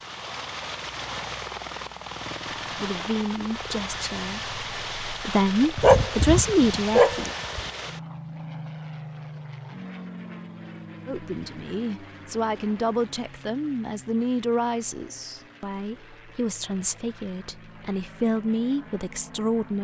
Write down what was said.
with a vehement gesture. Then, addressing me directly, "Quote them to me, so I can double-check them as the need arises." Why, he was transfigured, and he filled me with extraordinary